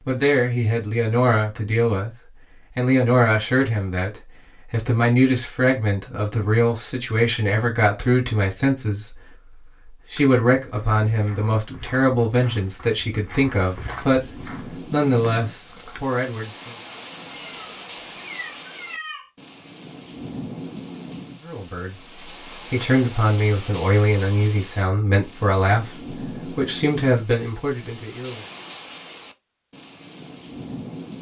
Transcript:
But there he had Leonora to deal with, and Leonora assured him that, if the minutest fragment of the real situation ever got through to my senses, she would wreak upon him the most terrible vengeance that she could think of. But, nonetheless, poor Edward... Little bird. He turned upon me with an oily and uneasy sound meant for a laugh, which seemed to have been imported into Italy.